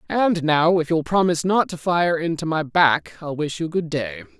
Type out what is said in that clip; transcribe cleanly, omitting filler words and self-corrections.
And now, if you'll promise not to fire into my back, I'll wish you good day.